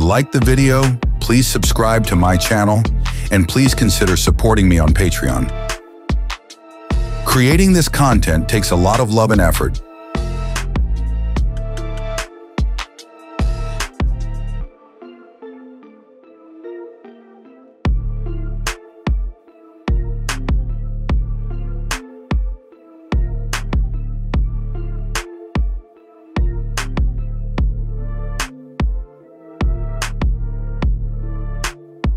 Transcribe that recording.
Like the video, please subscribe to my channel, and please consider supporting me on Patreon. Creating this content takes a lot of love and effort.